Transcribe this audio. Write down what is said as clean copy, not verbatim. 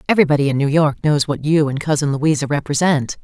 Everybody in New York knows what you and Cousin Louisa represent.